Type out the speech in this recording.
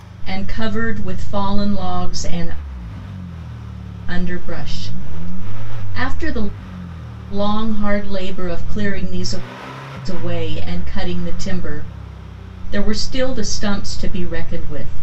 and covered with fallen logs and underbrush. After the long, hard labor of clearing these away and cutting the timber, there were still the stumps to be reckoned with.